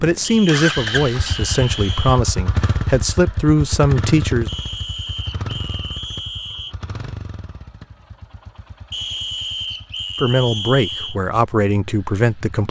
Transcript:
but it seemed as if a voice, essentially promising, had slipped through some teacher's... mental break where operating to prevent the